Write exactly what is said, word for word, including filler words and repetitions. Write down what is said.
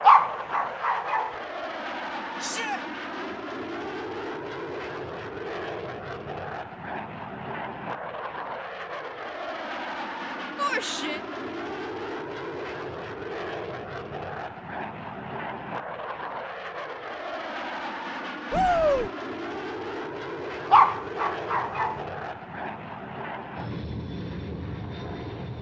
Shit. Woo!